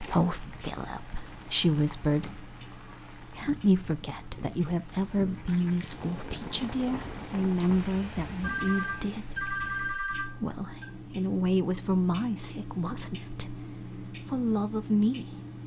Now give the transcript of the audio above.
"Oh, Philip," she whispered. "Can't you forget that you have ever been a school teacher, dear? Remember that what you did? Well, in a way it was for my sake, wasn't it? For love of me.